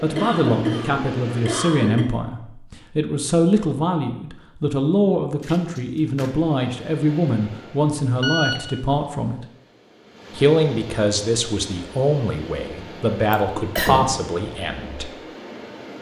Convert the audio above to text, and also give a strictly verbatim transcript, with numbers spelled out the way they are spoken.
At Babylon, the capital of the Assyrian Empire, it was so little valued that a law of the country even obliged every woman once in her life to depart from it. Killing because this was the only way the battle could possibly end.